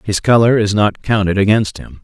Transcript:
His color is not counted against him.